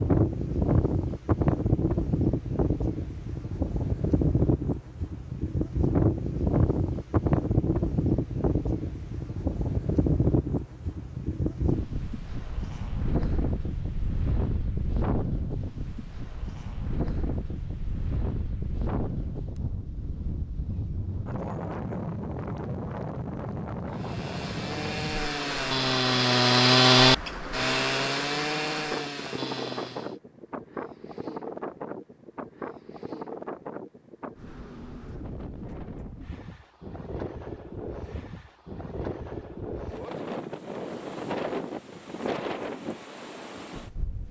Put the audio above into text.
(no speech)